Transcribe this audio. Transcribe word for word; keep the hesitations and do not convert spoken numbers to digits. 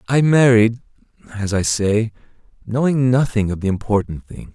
I married, as I say, knowing nothing of the important thing.